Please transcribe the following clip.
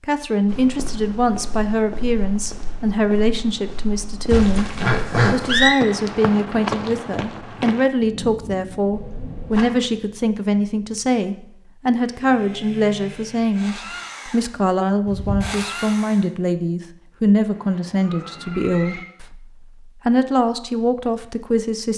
Catherine, interested at once by her appearance and her relationship to Mr. Tilney, was desirous of being acquainted with her, and readily talked therefore, whenever she could think of anything to say, and had courage and leisure for saying it. Miss Carlyle was one of those strong-minded ladies who never condescended to be ill. And at last he walked off to quiz his sister